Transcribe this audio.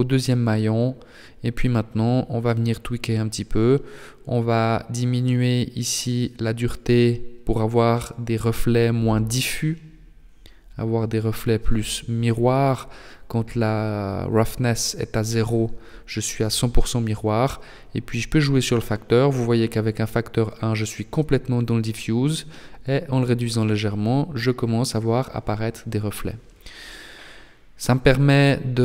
au deuxième maillon. Et puis maintenant, on va venir tweaker un petit peu. On va diminuer ici la dureté pour avoir des reflets moins diffus, avoir des reflets plus miroirs. Quand la roughness est à 0, je suis à 100% miroir. Et puis je peux jouer sur le facteur. Vous voyez qu'avec un facteur 1, je suis complètement dans le diffuse. Et en le réduisant légèrement, je commence à voir apparaître des reflets. Ça me permet de